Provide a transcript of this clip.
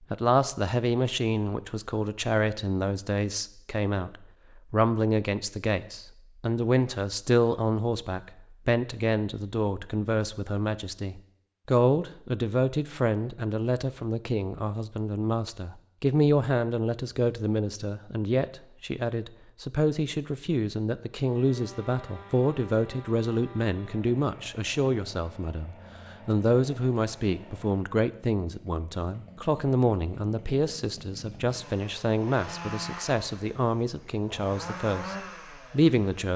At last the heavy machine, which was called a chariot in those days, came out, rumbling against the gates, and De Winter, still on horseback, bent again to the door to converse with her majesty. "Gold, a devoted friend, and a letter from the king, our husband and master. Give me your hand and let us go to the minister. And yet," she added, "suppose he should refuse, and that the king loses the battle? 4 devoted, resolute men can do much, assure yourself, madame, and those of whom I speak performed great things at one time. 'O'clock in the morning, and the pious sisters have just finished saying mass for the success of the armies of King Charles I. Leaving the church,